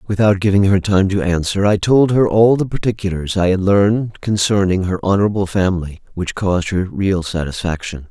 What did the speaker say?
Without giving her time to answer, I told her all the particulars I had learned concerning her honorable family, which caused her real satisfaction.